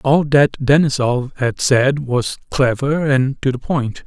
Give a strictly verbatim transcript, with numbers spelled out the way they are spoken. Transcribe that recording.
All that Denisov had said was clever and to the point.